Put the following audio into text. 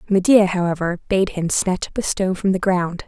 Medea, however, bade him snatch up a stone from the ground,